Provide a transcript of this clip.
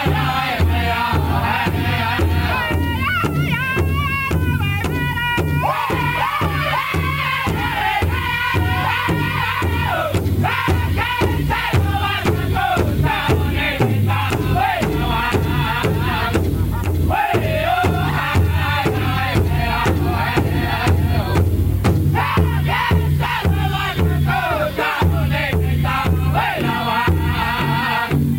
(no speech)